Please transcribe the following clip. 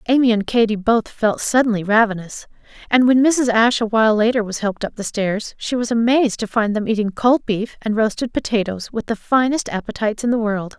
Amy and Katie both felt suddenly ravenous, and when Mrs. Ashe a while later was helped up the stairs, she was amazed to find them eating cold beef and roasted potatoes with the finest appetites in the world.